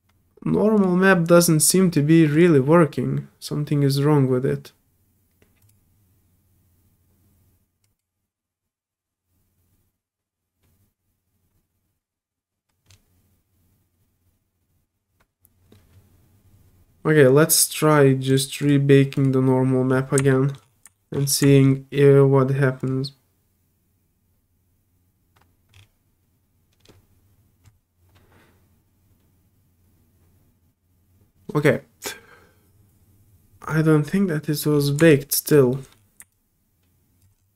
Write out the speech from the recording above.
Normal map doesn't seem to be really working. Something is wrong with it. Okay, let's try just rebaking the normal map again and seeing what happens. Okay, I don't think that it was baked still.